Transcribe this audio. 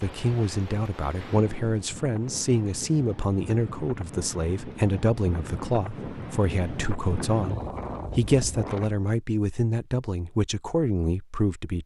The king was in doubt about it. One of Herod's friends, seeing a seam upon the inner coat of the slave, and a doubling of the cloth, for he had 2 coats on, he guessed that the letter might be within that doubling, which accordingly proved to be